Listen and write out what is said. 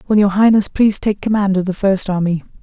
Will your highness please take command of the First Army?